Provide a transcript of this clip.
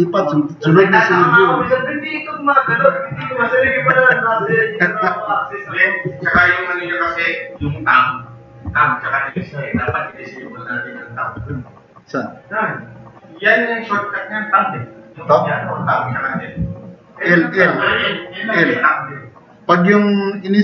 Sunod na sa hindi ito magalog, hindi masalagi pa na nasa access. Tsaka yung ano niya kasi, yung tank, tsaka dapat i-disable natin ang tank. Saan? Yan yung shortcut niya, tank eh. Yung yan, o tank, tsaka din. L. Pag yung